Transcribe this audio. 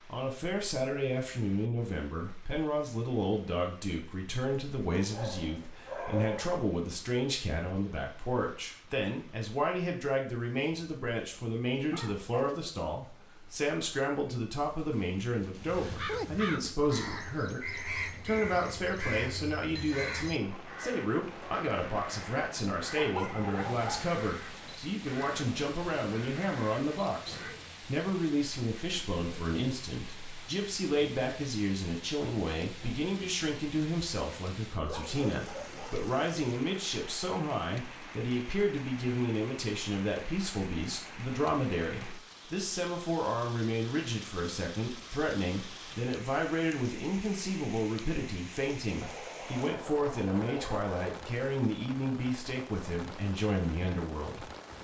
On a fair Saturday afternoon in November, Penrod's little old dog Duke returned to the ways of his youth, and had trouble with a strange cat on the back porch. Then, as Whitey had dragged the remains of the branch from the manger to the floor of the stall, Sam scrambled to the top of the manger and looked over. "I didn't suppose it would hurt. Turnabout's fair play, so now you do that to me. Say, Rube, I got a box of rats in our stable under a glass cover, so you can watch 'em jump around when you hammer on the box." Never releasing the fishbone for an instant, Gypsy laid back his ears in a chilling way, beginning to shrink into himself like a concertina, but rising amidships so high that he appeared to be giving an imitation of that peaceful beast, the dromedary. This semaphore arm remained rigid for a second, threatening, then it vibrated with inconceivable rapidity, fainting. He went forth in a May twilight, carrying the evening beefsteak with him, and joined the underworld.